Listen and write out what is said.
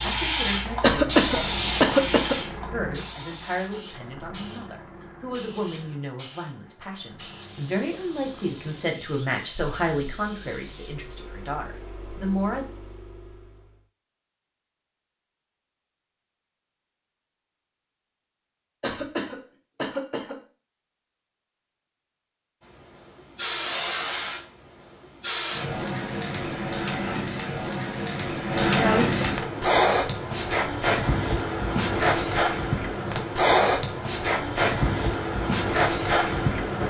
I consider Kathleen hers as entirely dependent on her mother, who was a woman, you know, of violent passions, and very unlikely to consent to a match so highly contrary to the interest of her daughter. The more I